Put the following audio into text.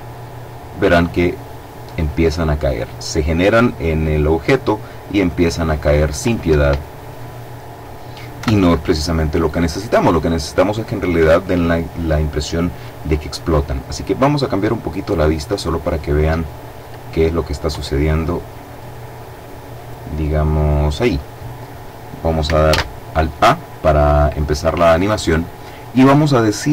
verán que empiezan a caer. Se generan en el objeto y empiezan a caer sin piedad. Y no es precisamente lo que necesitamos. Lo que necesitamos es que en realidad den la impresión de que explotan. Así que vamos a cambiar un poquito la vista solo para que vean qué es lo que está sucediendo. Digamos ahí. Vamos a dar al A para empezar la animación y vamos a decir